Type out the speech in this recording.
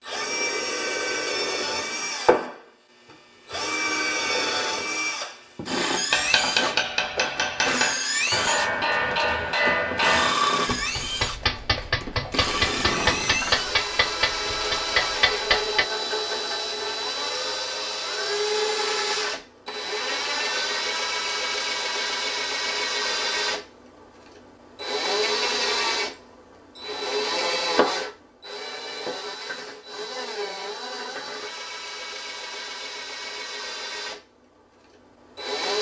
(no speech)